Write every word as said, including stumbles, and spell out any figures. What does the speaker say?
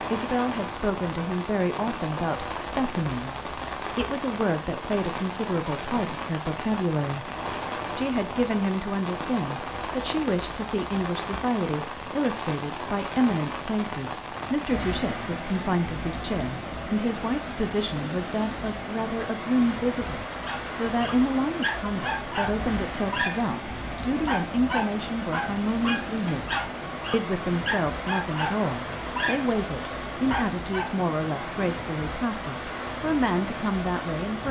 Isabel had spoken to him very often about specimens. It was a word that played a considerable part in her vocabulary. She had given him to understand that she wished to see English society illustrated by eminent places. Mister Touchet was confined to his chair, and his wife's position was that of rather a grim visitor, so that in the line of conduct that opened itself to Ralph, duty and inclination were harmoniously mixed. Did with themselves nothing at all. They waited, in attitudes more or less gracefully passive, for a man to come that way and